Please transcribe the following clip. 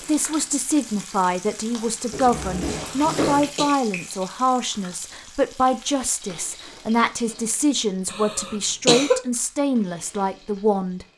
This was to signify that he was to govern not by violence or harshness, but by justice, and that his decisions were to be straight and stainless like the wand.